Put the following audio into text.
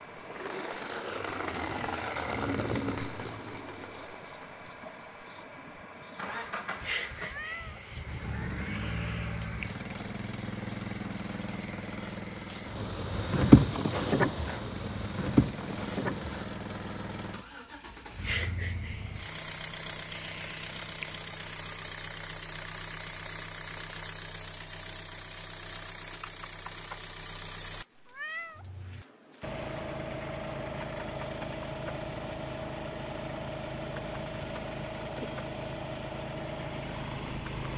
(no speech)